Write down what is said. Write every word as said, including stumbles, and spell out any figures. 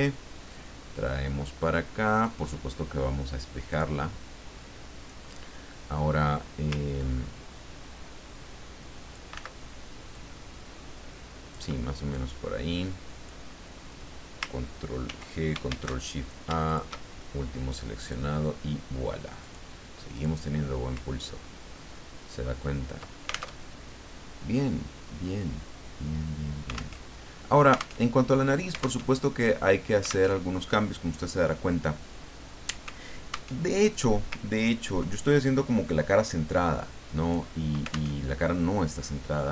Traemos para acá, por supuesto que vamos a espejarla. Ahora eh, sí, más o menos por ahí. Control G, Control Shift A, último seleccionado y voilà. Seguimos teniendo buen pulso. ¿Se da cuenta? Bien, bien, bien, bien, bien. Ahora, en cuanto a la nariz, por supuesto que hay que hacer algunos cambios, como usted se dará cuenta. De hecho, de hecho, yo estoy haciendo como que la cara centrada, ¿no? Y, y la cara no está centrada.